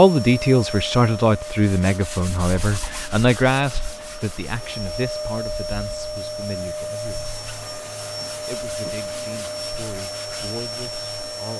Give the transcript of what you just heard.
All the details were shouted out through the megaphone, however, and I grasped that the action of this part of the dance was familiar to everyone. It was the big scene of the story, toward which all